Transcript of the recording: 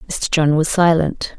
Mr. John was silent.